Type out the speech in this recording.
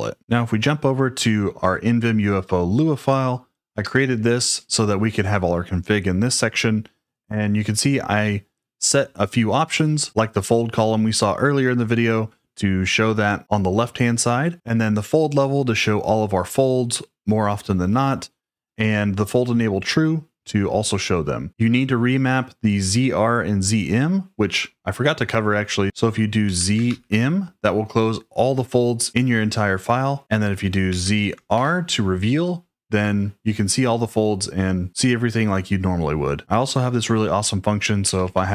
template. Now, if we jump over to our NVim UFO Lua file, I created this so that we could have all our config in this section. And you can see I set a few options like the fold column we saw earlier in the video to show that on the left-hand side, and then the fold level to show all of our folds more often than not, and the fold enable true to also show them. You need to remap the ZR and ZM, which I forgot to cover actually. So if you do ZM, that will close all the folds in your entire file. And then if you do ZR to reveal, then you can see all the folds and see everything like you normally would. I also have this really awesome function. So if I have